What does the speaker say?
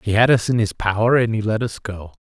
He had us in his power and he let us go.